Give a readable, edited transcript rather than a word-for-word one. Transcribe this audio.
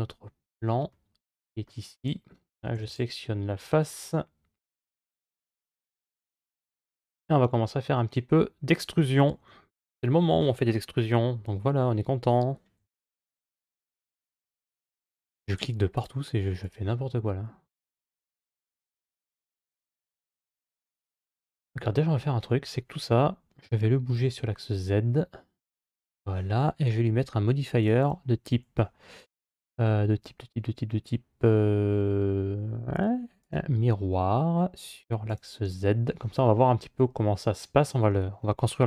notre plan qui est ici. Là, je sélectionne la face. Et on va commencer à faire un petit peu d'extrusion. C'est le moment où on fait des extrusions. Donc voilà, on est content. Je clique de partout, je fais n'importe quoi là. Regardez, on va faire un truc, c'est que tout ça, je vais le bouger sur l'axe Z. Voilà, et je vais lui mettre un modifier de type miroir sur l'axe Z. Comme ça, on va voir un petit peu comment ça se passe. On va construire